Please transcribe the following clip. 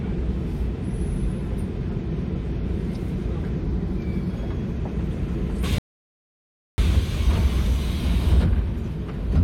(no speech)